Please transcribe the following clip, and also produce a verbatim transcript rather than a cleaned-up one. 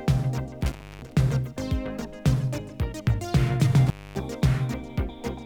(no speech)